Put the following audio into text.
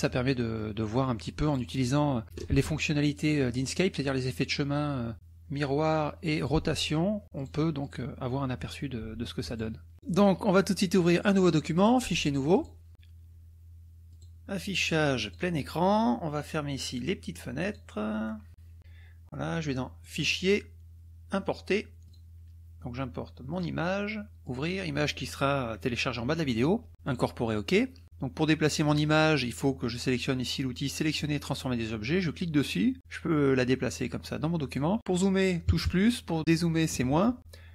Ça permet de voir un petit peu en utilisant les fonctionnalités d'Inkscape, c'est-à-dire les effets de chemin, miroir et rotation. On peut donc avoir un aperçu de ce que ça donne. Donc on va tout de suite ouvrir un nouveau document, fichier nouveau. Affichage plein écran, on va fermer ici les petites fenêtres. Voilà, je vais dans Fichier, Importer. Donc j'importe mon image, Ouvrir, image qui sera téléchargée en bas de la vidéo, Incorporer OK. Donc pour déplacer mon image, il faut que je sélectionne ici l'outil Sélectionner et transformer des objets, je clique dessus, je peux la déplacer comme ça dans mon document. Pour zoomer, touche plus, pour dézoomer c'est moins.